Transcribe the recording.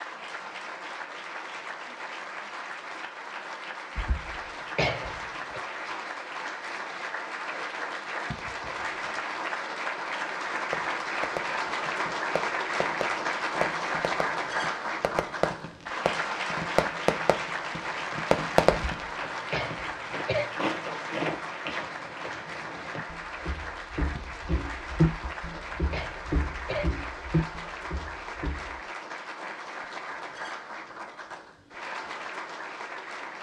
(no speech)